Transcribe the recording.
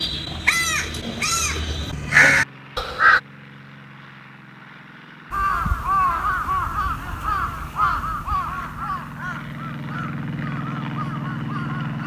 (no speech)